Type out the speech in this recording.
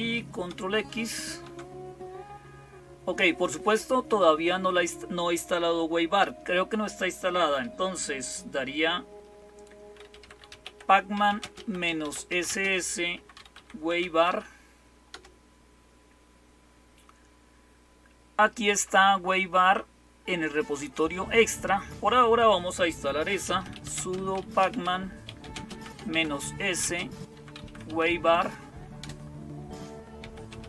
y control X. Ok, por supuesto todavía no he instalado Waybar, creo que no está instalada, entonces daría pacman-ss Waybar. Aquí está Waybar en el repositorio extra. Por ahora vamos a instalar esa, sudo pacman-s Waybar.